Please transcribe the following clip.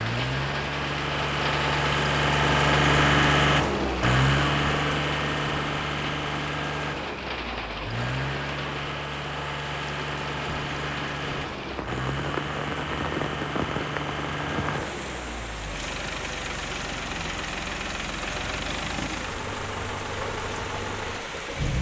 (no speech)